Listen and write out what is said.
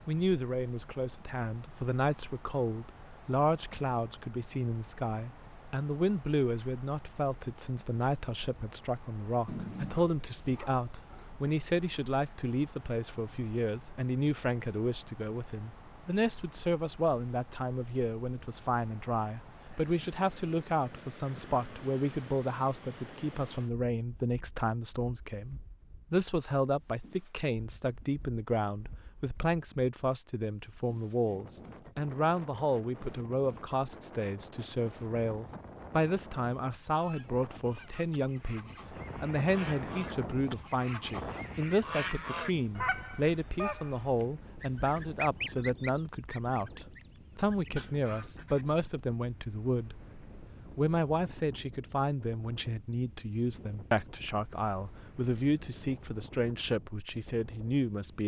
We knew the rain was close at hand, for the nights were cold, large clouds could be seen in the sky, and the wind blew as we had not felt it since the night our ship had struck on the rock. I told him to speak out, when he said he should like to leave the place for a few years, and he knew Frank had a wish to go with him. The nest would serve us well in that time of year when it was fine and dry, but we should have to look out for some spot where we could build a house that would keep us from the rain the next time the storms came. This was held up by thick canes stuck deep in the ground, with planks made fast to them to form the walls, and round the hole we put a row of cask staves to serve for rails. By this time our sow had brought forth 10 young pigs, and the hens had each a brood of fine chicks. In this I put the queen, laid a piece on the hole, and bound it up so that none could come out. Some we kept near us, but most of them went to the wood, where my wife said she could find them when she had need to use them. Back to Shark Isle, with a view to seek for the strange ship which she said he knew must be